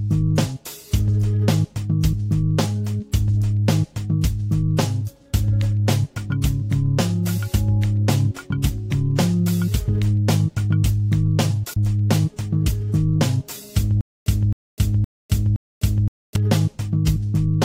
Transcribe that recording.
(no speech)